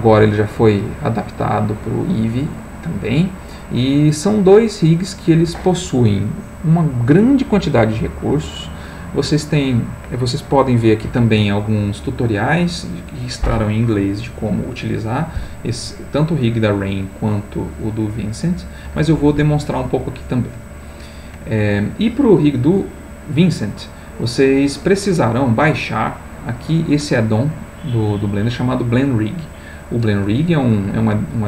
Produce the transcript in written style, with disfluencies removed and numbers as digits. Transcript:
Agora ele já foi adaptado para o Eevee também. E são dois rigs que eles possuem uma grande quantidade de recursos. Vocês podem ver aqui também alguns tutoriais que estarão em inglês de como utilizar tanto o rig da Rain quanto o do Vincent, mas eu vou demonstrar um pouco aqui também. E para o rig do Vincent, vocês precisarão baixar aqui esse add-on do Blender chamado Blend Rig. O Blend Rig é um